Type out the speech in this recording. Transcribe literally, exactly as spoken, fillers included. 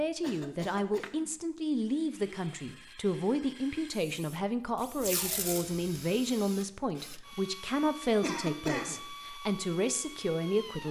I declare to you that I will instantly leave the country to avoid the imputation of having cooperated towards an invasion on this point, which cannot fail to take place, and to rest secure in the acquittal